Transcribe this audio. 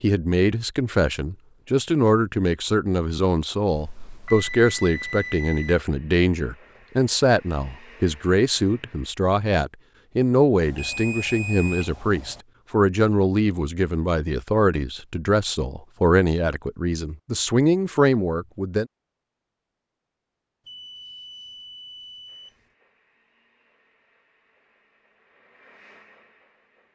He had made his confession, just in order to make certain of his own soul, though scarcely expecting any definite danger, and sat now, his gray suit and straw hat in no way distinguishing him as a priest, for a general leave was given by the authorities to dress so for any adequate reason. The swinging framework would then